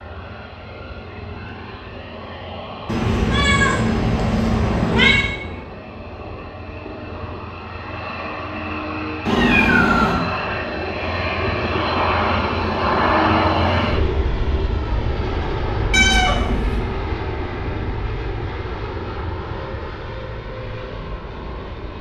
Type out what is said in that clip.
(no speech)